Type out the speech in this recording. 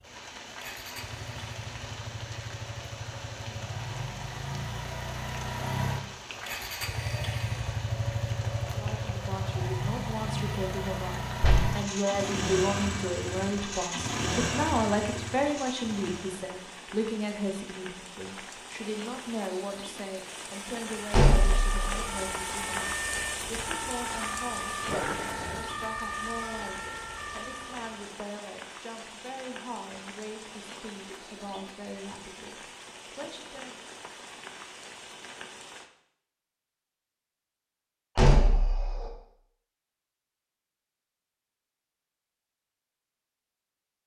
Wants reporting about and where it is belonging to it, where it was. But now I like it very much indeed, he said, looking at her significantly. She did not know what to say and turned away as she had not heard the signal. The football and horn struck up more loudly, and this man with bare legs jumped very high and raised his feet about very rapidly. When she turned